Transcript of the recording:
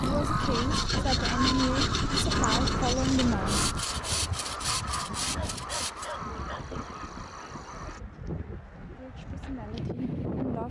It was a case that the engineer set out following the man. Rich personality and love